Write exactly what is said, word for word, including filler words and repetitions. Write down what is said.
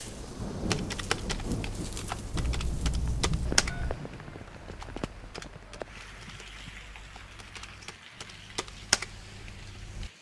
(no speech)